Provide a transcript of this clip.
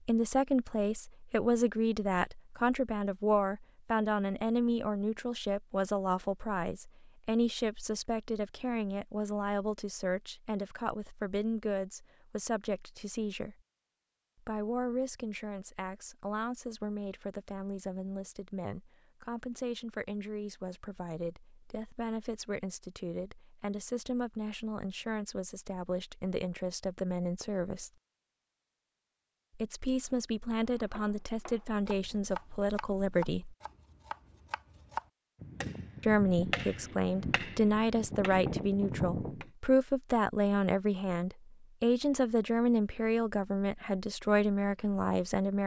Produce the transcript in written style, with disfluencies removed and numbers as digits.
In the second place, it was agreed that contraband of war found on an enemy or neutral ship was a lawful prize. Any ship suspected of carrying it was liable to search, and if caught with forbidden goods was subject to seizure. By War Risk Insurance Acts, allowances were made for the families of enlisted men, compensation for injuries was provided, death benefits were instituted, and a system of national insurance was established in the interest of the men in service. Its peace must be planted upon the tested foundations of political liberty. Germany, he exclaimed, denied us the right to be neutral. Proof of that lay on every hand. Agents of the German imperial government had destroyed American lives and American